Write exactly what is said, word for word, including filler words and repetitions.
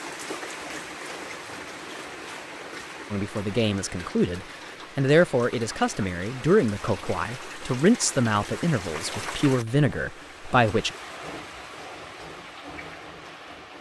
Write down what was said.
before the game is concluded, and therefore it is customary, during the kokwai, to rinse the mouth at intervals with pure vinegar, by which